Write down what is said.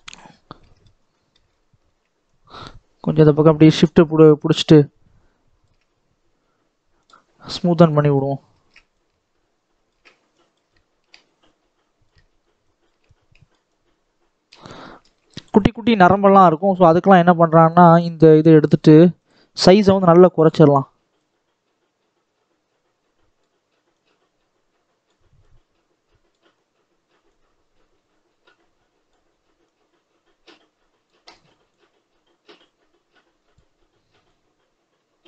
கொஞ்சம் அந்த பக்கம் அப்படியே ஷிஃப்ட் பிடிச்சிட்டு ஸ்மூத் ஆன் பண்ணி விடுவோம். குட்டி குட்டி நரம்பெல்லாம் இருக்கும். ஸோ அதுக்கெல்லாம் என்ன பண்ணுறாங்கன்னா இந்த இதை எடுத்துட்டு சைஸை வந்து நல்லா குறைச்சிடலாம்.